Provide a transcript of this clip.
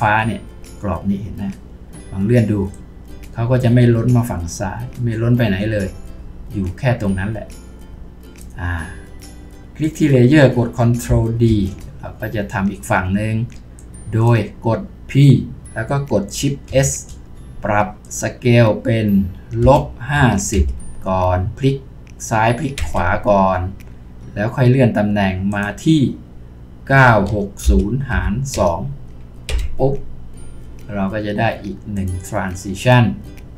ฟ้าเนี่ยกรอบนี้เห็นไหมลองเลื่อนดูเขาก็จะไม่ล้นมาฝั่งซ้ายไม่ล้นไปไหนเลยอยู่แค่ตรงนั้นแหละคลิกที่เลเยอร์กด Ctrl D เราก็จะทำอีกฝั่งหนึ่งโดยกด P แล้วก็กด Shift S ปรับสเกลเป็น-50ก่อนพลิกซ้ายพลิกขวาก่อนแล้วค่อยเลื่อนตำแหน่งมาที่960 หาร 2ปุ๊บเราก็จะได้อีก1 transition